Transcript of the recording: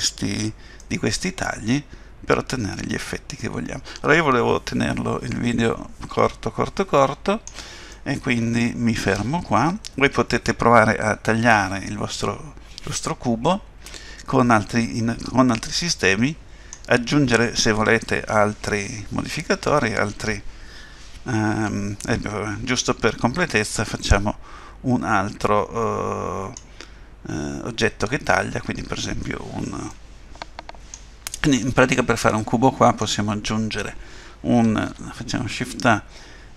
di questi tagli per ottenere gli effetti che vogliamo. Allora io volevo tenerlo il video corto e quindi mi fermo qua. Voi potete provare a tagliare il vostro cubo con altri sistemi, aggiungere se volete altri modificatori, giusto per completezza facciamo un altro oggetto che taglia, quindi per esempio quindi in pratica per fare un cubo qua possiamo aggiungere facciamo Shift A